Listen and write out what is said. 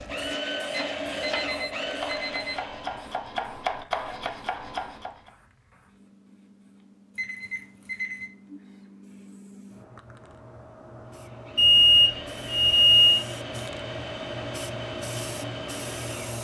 (no speech)